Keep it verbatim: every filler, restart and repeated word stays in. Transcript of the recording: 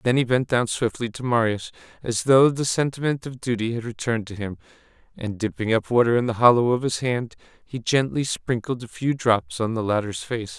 Then he bent down swiftly to Marius, as though the sentiment of duty had returned to him, and dipping up water in the hollow of his hand, he gently sprinkled a few drops on the latter's face.